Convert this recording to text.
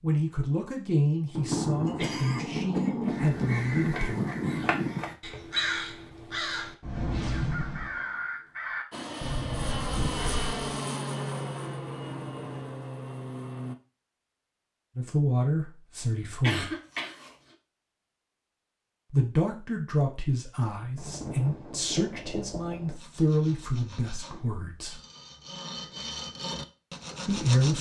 When he could look again, he saw that the machine had landed again. Of the water, 34. The doctor dropped his eyes and searched his mind thoroughly for the best words. The air was